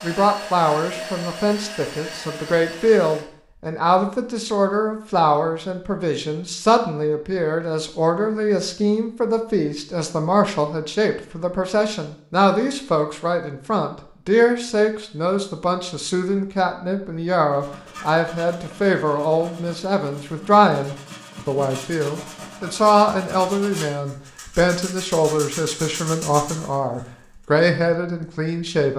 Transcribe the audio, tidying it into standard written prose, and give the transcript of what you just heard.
We brought flowers from the fenced thickets of the great field, and out of the disorder of flowers and provisions suddenly appeared as orderly a scheme for the feast as the marshal had shaped for the procession. Now these folks right in front, dear sakes knows the bunch of soothing catnip and yarrow I've had to favor old Miss Evans with drying the wide field, and saw an elderly man, bent in the shoulders as fishermen often are, gray-headed and clean-shaven,